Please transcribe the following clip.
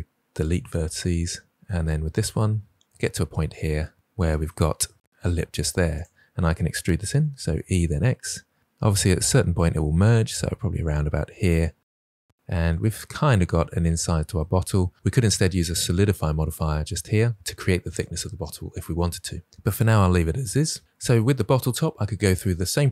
delete vertices, and then with this one, get to a point here where we've got a lip just there, and I can extrude this in, so E then X. Obviously at a certain point it will merge, so probably around about here. And we've kind of got an inside to our bottle. We could instead use a solidify modifier just here to create the thickness of the bottle if we wanted to. But for now I'll leave it as is. So with the bottle top, I could go through the same